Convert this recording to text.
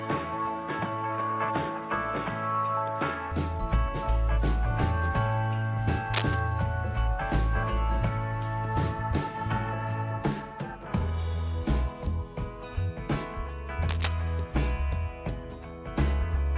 (no speech)